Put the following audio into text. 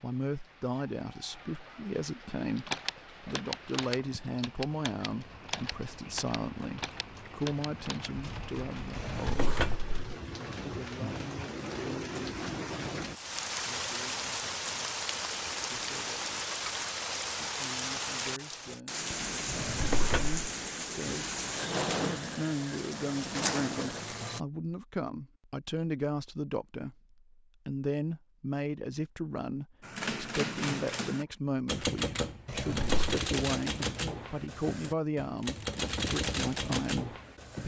My mirth died out as swiftly as it came. The doctor laid his hand upon my arm and pressed it silently, to call my attention to our values. It was loving me to bring these incidents very stern. If I had known we were going to be drinking, I wouldn't have come. I turned aghast to the doctor, and then made as if to run, expecting that the next moment we should be swept away, but he caught me by the arm, gripped like iron.